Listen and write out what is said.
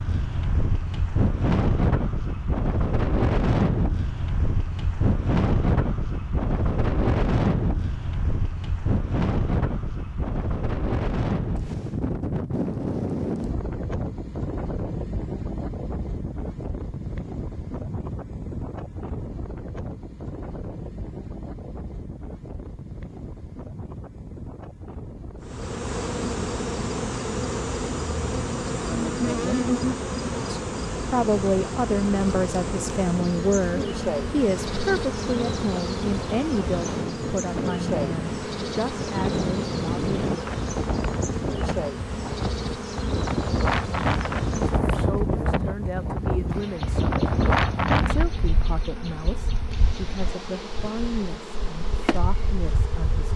Probably other members of his family were. He is perfectly at home in any building put up by man, just as is Bobby. Soldiers turned out to be in women's side. Silky Pocket Mouse, because of the fineness and softness of his